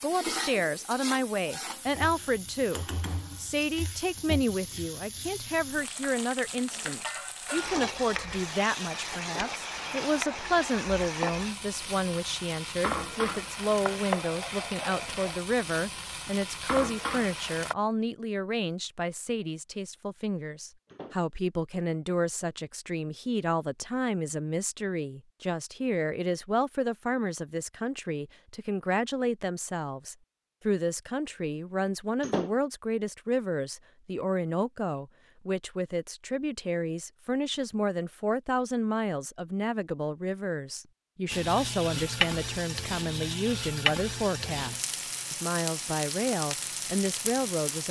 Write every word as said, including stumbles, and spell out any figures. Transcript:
Go upstairs, out of my way. And Alfred, too. Sadie, take Minnie with you. I can't have her here another instant. You can afford to do that much, perhaps. It was a pleasant little room, this one which she entered, with its low windows looking out toward the river, and its cozy furniture all neatly arranged by Sadie's tasteful fingers. How people can endure such extreme heat all the time is a mystery. Just here, it is well for the farmers of this country to congratulate themselves. Through this country runs one of the world's greatest rivers, the Orinoco, which with its tributaries furnishes more than four thousand miles of navigable rivers. You should also understand the terms commonly used in weather forecasts. Miles by rail, and this railroad was